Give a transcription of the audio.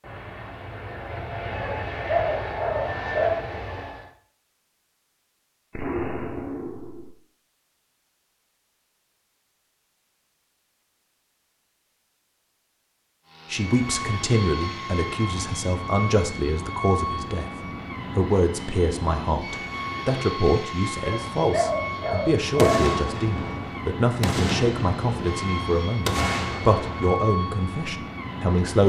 She weeps continually and accuses herself unjustly as the cause of his death. Her words pierce my heart. That report, you say, is false, and be assured, dear Justine, that nothing can shake my confidence in you for a moment, but your own confession, coming slowly